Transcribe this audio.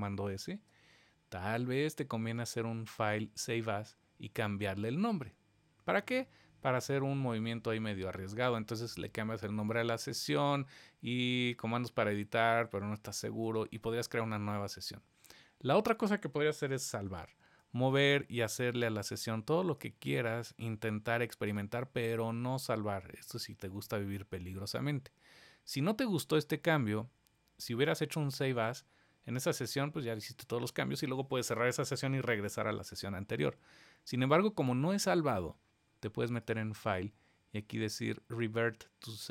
comando S, tal vez te conviene hacer un file save as y cambiarle el nombre. ¿Para qué? Para hacer un movimiento ahí medio arriesgado. Entonces le cambias el nombre a la sesión y comandos para editar, pero no estás seguro y podrías crear una nueva sesión. La otra cosa que podrías hacer es salvar, mover y hacerle a la sesión todo lo que quieras, intentar experimentar, pero no salvar. Esto si te gusta vivir peligrosamente. Si no te gustó este cambio, si hubieras hecho un save as, en esa sesión pues ya hiciste todos los cambios y luego puedes cerrar esa sesión y regresar a la sesión anterior. Sin embargo, como no es salvado, te puedes meter en File y aquí decir Revert to